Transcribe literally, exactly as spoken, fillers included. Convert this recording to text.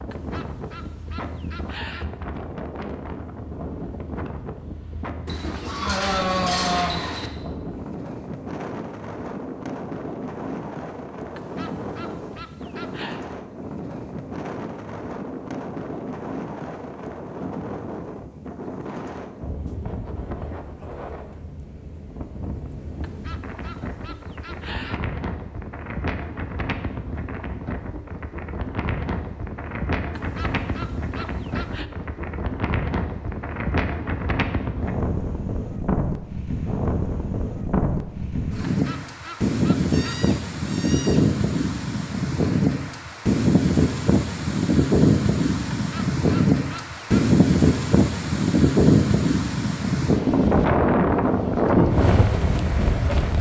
(no speech)